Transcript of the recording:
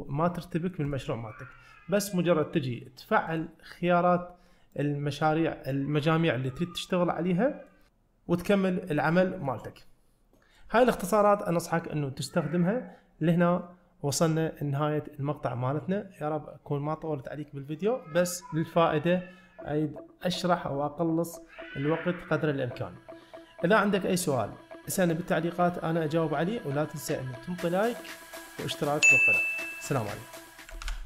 ما ترتبك بالمشروع مالتك، بس مجرد تجي تفعل خيارات المجاميع اللي تريد تشتغل عليها وتكمل العمل مالتك. هاي الاختصارات انصحك انه تستخدمها. لهنا وصلنا لنهاية المقطع مالتنا، يا رب اكون ما طولت عليك بالفيديو، بس للفائدة اشرح او اقلص الوقت قدر الامكان. اذا عندك اي سؤال اسألني بالتعليقات انا اجاوب عليه، ولا تنسى انه تنطي لايك واشتراك بالقناة. السلام عليكم.